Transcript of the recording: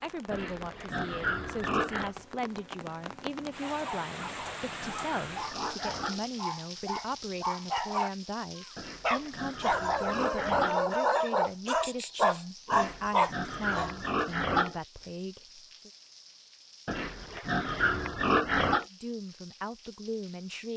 Everybody will want to see you, so as to see how splendid you are, even if you are blind. It's to sell, to get some money, you know, for the operator in the poor lamb's eyes. Unconsciously, Jeremy Burton got a little straighter and lifted his chin, his eyes and smiled, and then that plague. Doom from out the gloom and shriek.